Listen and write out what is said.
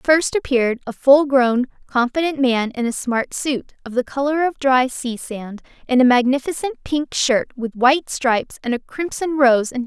First appeared a full-grown, confident man in a smart suit of the color of dry sea sand, in a magnificent pink shirt with white stripes and a crimson rose in